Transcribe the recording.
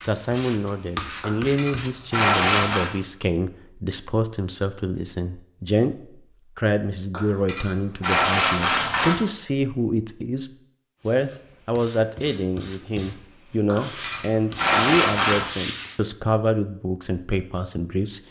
Sir Simon nodded, and leaning his chin on the knob of his cane, disposed himself to listen. "Jane," cried Mrs. Gilroy, turning to the policeman, "don't you see who it is?" "Well, I was at Eden with him, you know, and we are great friends." He was covered with books and papers and briefs.